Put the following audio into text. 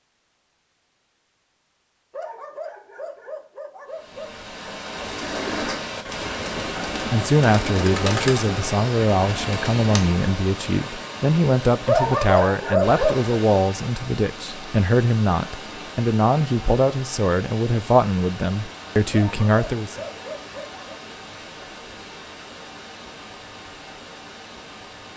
And soon after, the adventures of the Song Royal shall come among you, and be achieved. Then he went up into the tower, and leapt over walls into the ditch, and heard him not. And anon he pulled out his sword, and would have foughten with them. Thereto King Arthur was